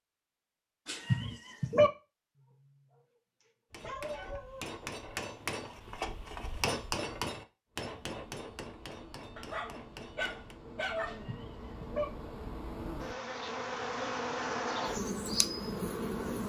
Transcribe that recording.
(no speech)